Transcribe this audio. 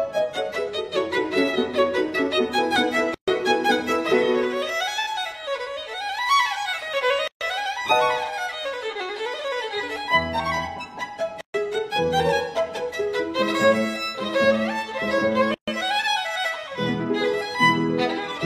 (no speech)